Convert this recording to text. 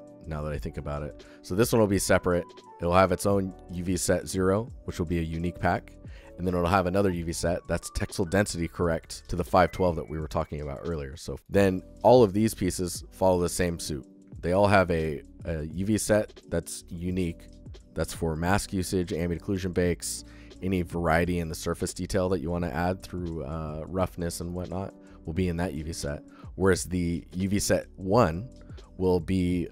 now that I think about it. So this one will be separate. It'll have its own UV set 0, which will be a unique pack. And then it'll have another UV set that's textile density correct to the 512 that we were talking about earlier. So then all of these pieces follow the same suit. They all have a UV set that's unique. That's for mask usage, ambient occlusion bakes, any variety in the surface detail that you want to add through roughness and whatnot will be in that UV set. Whereas the UV set 1 will be